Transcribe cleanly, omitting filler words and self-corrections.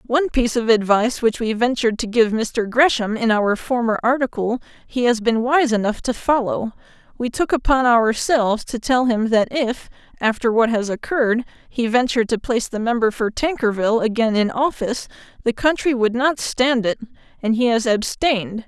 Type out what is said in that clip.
One piece of advice which we ventured to give Mr. Gresham in our former article, he has been wise enough to follow. We took upon ourselves to tell him that if, after what has occurred, he ventured to place the member for Tankerville again in office, the country would not stand it, and he has abstained.